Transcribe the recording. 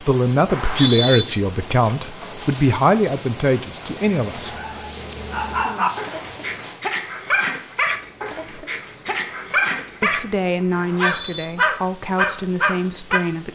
Still, another peculiarity of the Count would be highly advantageous to any of us. Today and 9 yesterday, all couched in the same strain of